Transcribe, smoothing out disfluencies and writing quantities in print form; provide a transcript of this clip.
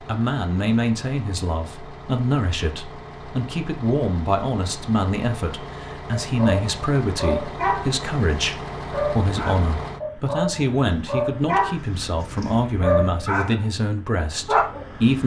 A man may maintain his love, and nourish it, and keep it warm by honest manly effort, as he may his probity, his courage, or his honour. But as he went, he could not keep himself from arguing the matter within his own breast, even